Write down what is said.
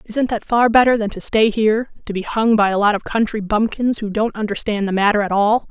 Isn't that far better than to stay here, to be hung by a lot of country bumpkins who don't understand the matter at all?